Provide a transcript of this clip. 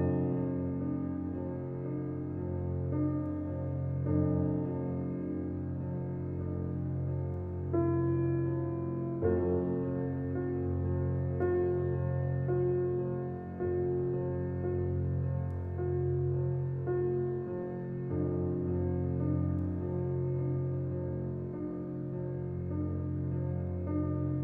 (no speech)